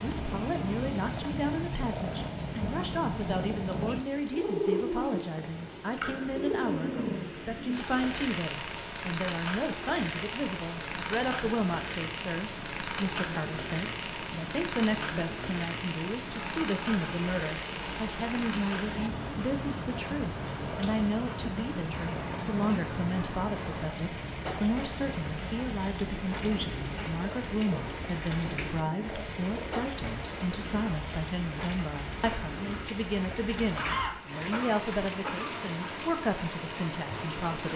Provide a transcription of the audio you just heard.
Paulette nearly knocked me down in the passage, and rushed off without even the ordinary decency of apologizing. I came in an hour ago, expecting to find tea ready, and there are no signs of it visible. I've read up the Wilmot case, sir," Mr. Carter said, "and I think the next best thing I can do is to see the scene of the murder. As heaven is my witness, this is the truth, and I know it to be the truth." The longer Clement thought of the subject, the more certainly he arrived at the conclusion that Margaret Wilmot had been either bribed or frightened into silence by Henry Dunbar. My plan is to begin at the beginning, learn the alphabet of the case, and work up into the syntax and prosody.